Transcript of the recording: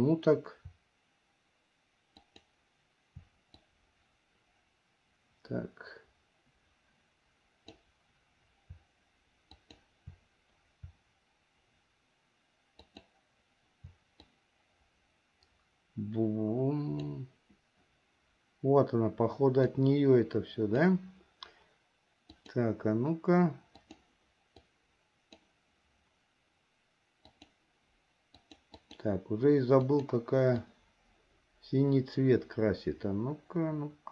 Муток. Так. Бум. Вот она, походу от нее это все, да? Так, а ну-ка. Так, уже и забыл, какая синий цвет красит. А ну-ка, ну-ка.